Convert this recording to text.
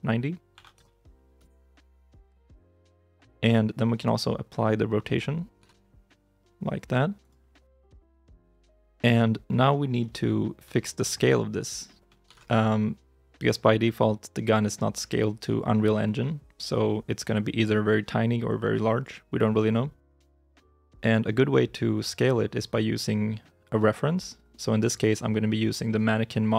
90. And then we can also apply the rotation like that. And now we need to fix the scale of this. Because by default, the gun is not scaled to Unreal Engine. So it's going to be either very tiny or very large. We don't really know. And a good way to scale it is by using a reference. So in this case, I'm going to be using the Mannequin model